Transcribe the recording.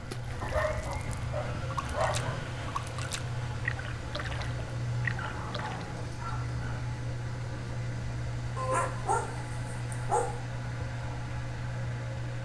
(no speech)